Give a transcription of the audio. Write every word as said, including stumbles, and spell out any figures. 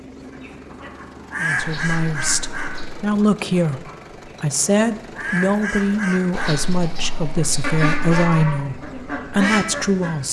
answered Myers. Now look here. I said nobody knew as much of this affair as I know, and that's true also.